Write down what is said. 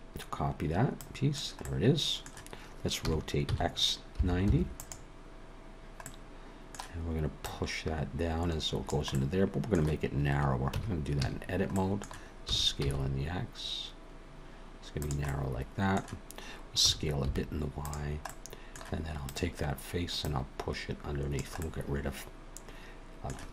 to copy that piece. There it is. Let's rotate X 90. And we're going to push that down and so it goes into there, but we're going to make it narrower. I'm going to do that in edit mode. Scale in the X. It's going to be narrow like that. We'll scale a bit in the Y. And then I'll take that face and I'll push it underneath. We'll get rid of